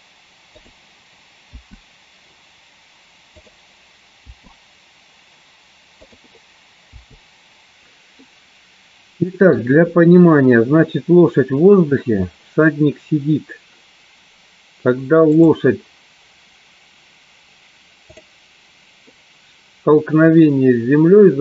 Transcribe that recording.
Итак, для понимания, значит, лошадь в воздухе, всадник сидит. Когда лошадь столкновение с землей